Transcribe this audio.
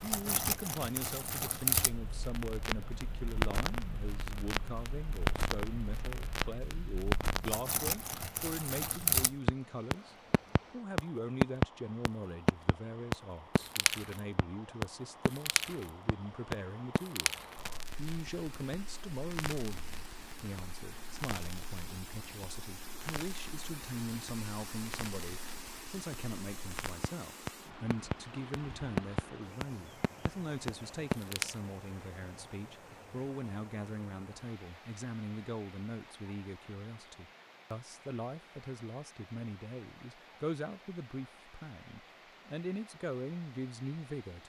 Do you wish to confine yourself to the finishing of some work in a particular line, as wood carving, or stone, metal, clay, or glasswork, or in making or using colours? Or have you only that general knowledge of the various arts which would enable you to assist the more skilled in preparing materials? You shall commence tomorrow morning, he answered, smiling at my impetuosity. My wish is to obtain them somehow from somebody, since I cannot make them for myself, and to give in return their full value. Little notice was taken of this somewhat incoherent speech, for all were now gathering round the table, examining the gold and notes with eager curiosity. Thus the life that has lasted many days goes out with a brief pang, and in its going gives new vigour